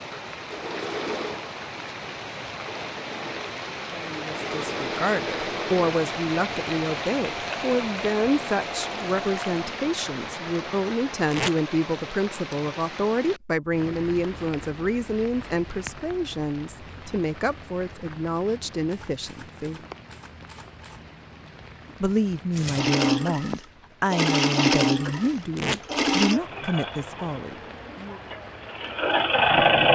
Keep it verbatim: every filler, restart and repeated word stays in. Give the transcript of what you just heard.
Was disregarded or was reluctantly obeyed, for then such representations would only tend to enfeeble the principle of authority by bringing in the influence of reasonings and persuasions to make up for its acknowledged inefficiency. Believe me, my dear Armand, I know him better than you do. Do not commit this folly.